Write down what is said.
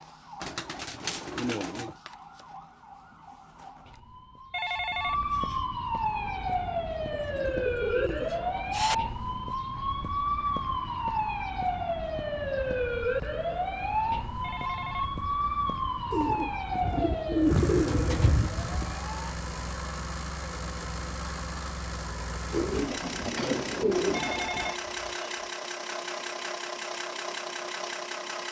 Ini Bang, ini.